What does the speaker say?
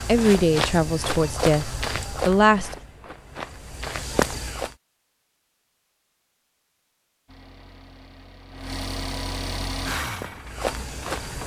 Every day travels towards death. The last